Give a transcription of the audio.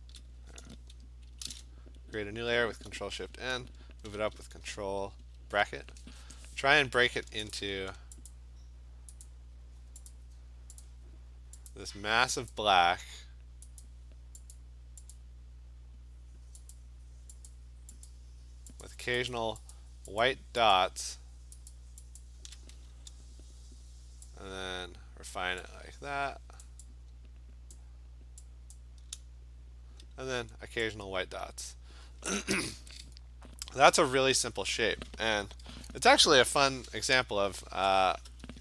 Create a new layer with Control-Shift-N. Move it up with Control bracket. Try and break it into this mass of black. With occasional white dots. And then refine it like that. And then occasional white dots. That's a really simple shape, and it's actually a fun example of